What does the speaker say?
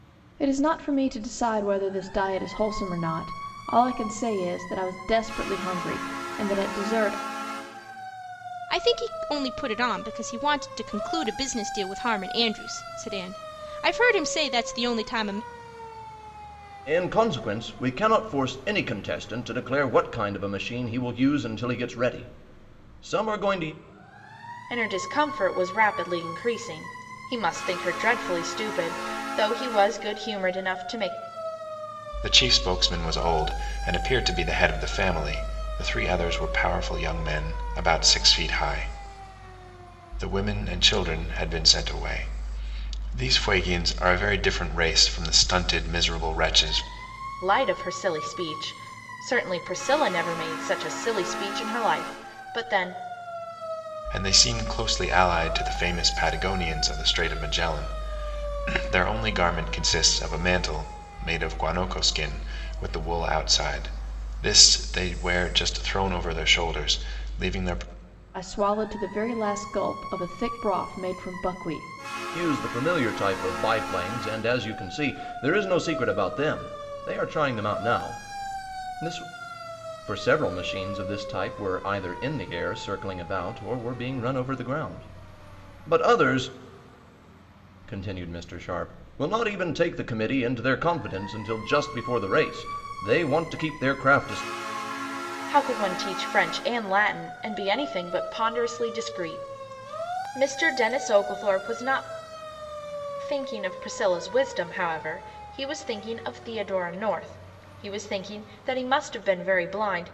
It is not for me to decide whether this diet is wholesome or not. All I can say is that I was desperately hungry, and that at dessert... I think he only put it on because he wanted to conclude a business deal with Harmon Andrews, said Anne. I've heard him say that's the only time In consequence, we cannot force any contestant to declare what kind of a machine he will use until he gets ready. Some are going to... And her discomfort was rapidly increasing. He must think her dreadfully stupid, though he was good-humored enough to make... The chief spokesman was old, and appeared to be the head of the family. The three others were powerful young men, about 6 feet high. The women and children had been sent away. These Fuegians are a very different race from the stunted, miserable wretches. Light of her silly speech. Certainly Priscilla never made such a silly speech in her life. But then... And they seemed closely allied to the famous Patagonians of the Strait of Magellan. Their only garment consists of a mantle made of guanaco skin with the wool outside. This they wear just thrown over their shoulders, leaving their... I swallowed to the very last gulp of a thick broth made from buckwheat. Use the familiar type of biplanes, and as you can see, there is no secret about them. They are trying them out now. For several machines of this type were either in the air circling about or were being run over the ground. But others, continued Mr. Sharp, will not even take the committee into their confidence until just before the race. They want to keep their craft How could one teach French and Latin and be anything but ponderously discreet? Mr. Dennis Oglethorpe was not thinking of Priscilla's wisdom, however. He was thinking of Theodora North. He was thinking that he must have been very blind